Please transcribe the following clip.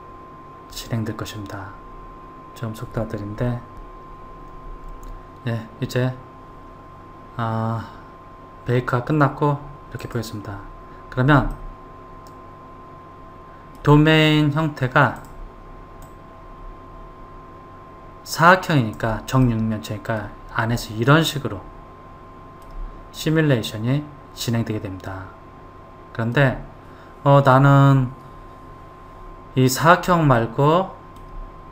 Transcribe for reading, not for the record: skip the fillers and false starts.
진행될 것입니다. 좀 속도드린데, 예, 이제 베이크가 끝났고 이렇게 보였습니다. 그러면 도메인 형태가 사각형이니까 정육면체니까 안에서 이런 식으로 시뮬레이션이 진행되게 됩니다. 그런데 나는 이 사각형 말고